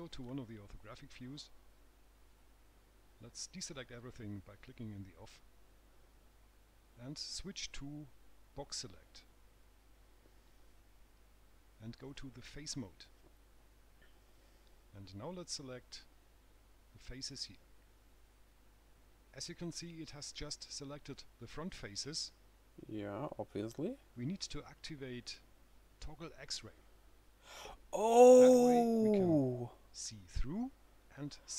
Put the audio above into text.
Go to one of the orthographic views. Let's deselect everything by clicking in the off and switch to box select and go to the face mode. And now let's select the faces here. As you can see, it has just selected the front faces. Yeah, obviously. We need to activate toggle X-ray. Oh! That way we can see through and